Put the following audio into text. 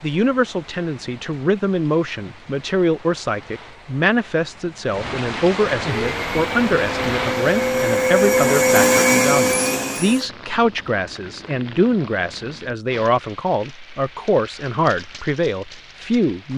The universal tendency to rhythm and motion, material or psychic, manifests itself in an overestimate or underestimate of rent and of every other factor in value. These couch grasses and dune grasses, as they are often called, are coarse and hard, prevail, few